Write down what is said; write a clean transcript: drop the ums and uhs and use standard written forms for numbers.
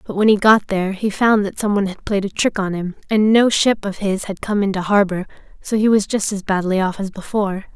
But when he got there, he found that someone had played a trick on him, and no ship of his had come into harbor, so he was just as badly off as before.